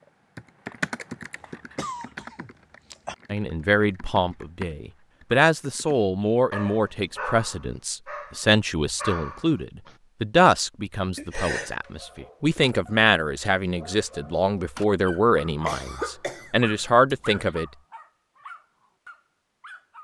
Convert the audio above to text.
and varied pomp of day. But as the soul more and more takes precedence, the sensuous still included, the dusk becomes the poet's atmosphere. We think of matter as having existed long before there were any minds, and it is hard to think of it